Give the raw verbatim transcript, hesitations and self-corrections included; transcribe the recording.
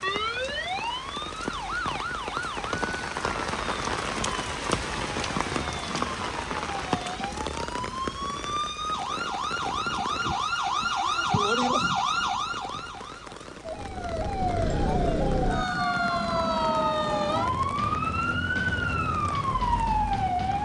(no speech)